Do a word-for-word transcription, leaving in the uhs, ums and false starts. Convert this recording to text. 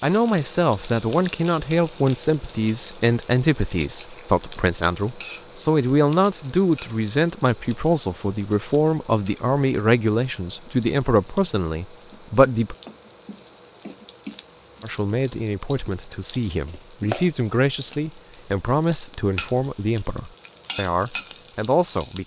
I know myself that one cannot help one's sympathies and antipathies, thought Prince Andrew, so it will not do to resent my proposal for the reform of the army regulations to the Emperor personally, but the Marshal made an appointment to see him, received him graciously, and promised to inform the Emperor. They are, and also,